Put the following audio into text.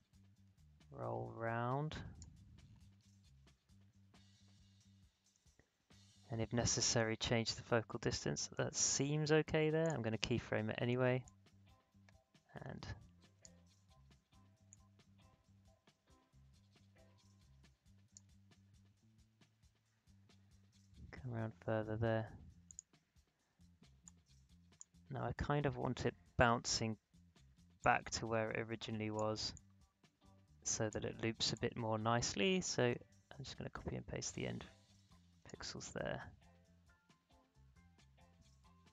roll round, and if necessary change the focal distance. That seems okay there. I'm going to keyframe it anyway, and come around further there. Now I kind of want it bouncing back to where it originally was so that it loops a bit more nicely. So I'm just going to copy and paste the end pixels there.